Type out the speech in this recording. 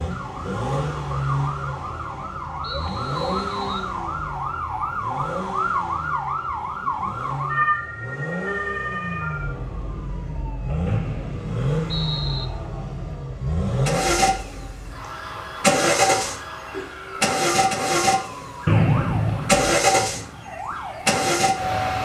(no speech)